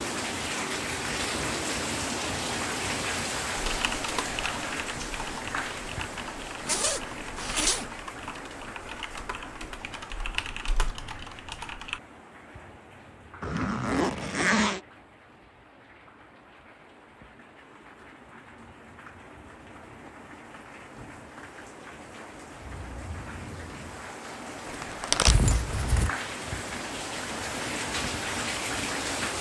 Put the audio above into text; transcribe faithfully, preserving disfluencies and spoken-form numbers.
(no speech)